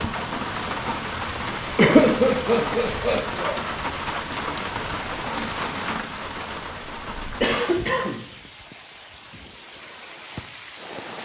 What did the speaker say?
(no speech)